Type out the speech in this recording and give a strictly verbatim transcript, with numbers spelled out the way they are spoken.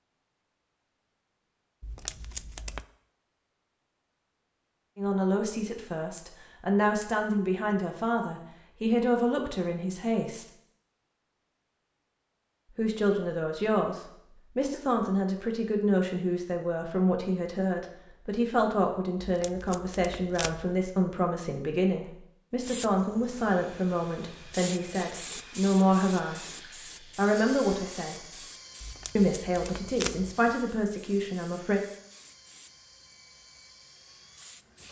On a low seat at first, and now standing behind her father, he had overlooked her in his haste. "Whose children are those? Yours?" Mister Thornton had a pretty good notion whose they were from what he had heard, but he felt awkward in turning the conversation round from this unpromising beginning. Mister Thornton was silent for a moment, then he said, "No more have I. I remember what I said. You, Miss Hale, but it is, in spite of the persecution, I'm afraid."